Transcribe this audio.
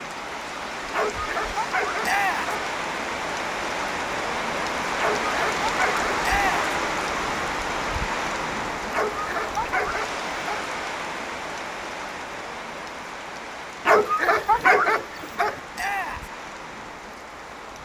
(no speech)